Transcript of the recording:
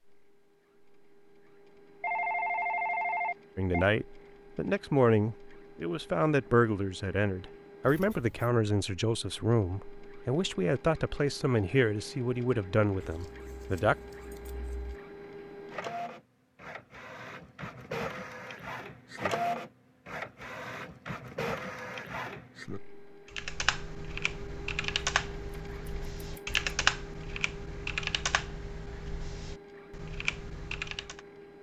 during the night. The next morning, it was found that burglars had entered. I remember the counters in Sir Joseph's room, and wished we had thought to place them in here to see what he would have done with them. The duck?